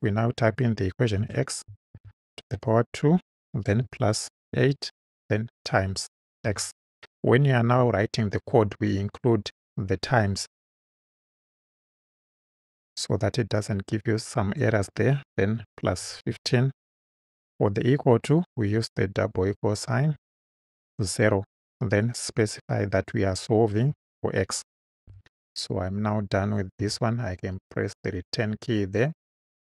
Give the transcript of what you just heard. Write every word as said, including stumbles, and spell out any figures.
we now type in the equation x to the power two, then plus eight, then times x. When you are now writing the code, we include the times so that it doesn't give you some errors there. Then plus fifteen. For the equal to, we use the double equal sign, zero. Then specify that we are solving for x. So I'm now done with this one. I can press the return key there.